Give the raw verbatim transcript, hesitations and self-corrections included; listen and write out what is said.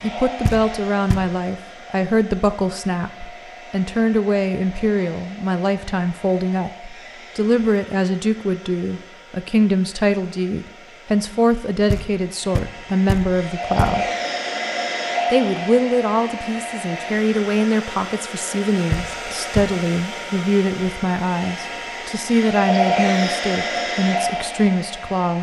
He put the belt around my life. I heard the buckle snap, and turned away imperial, my lifetime folding up, deliberate as a duke would do, a kingdom's title deed, henceforth a dedicated sort, a member of the crowd. They would whittle it all to pieces and carry it away in their pockets for souvenirs. Steadily reviewed it with my eyes, to see that I made no mistake in its extremist clause.